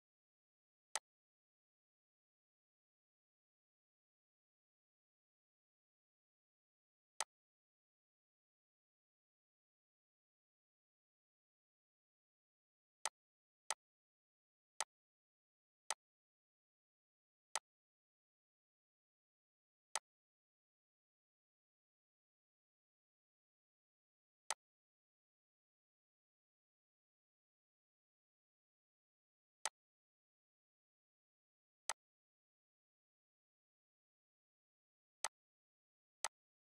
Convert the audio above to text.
(no speech)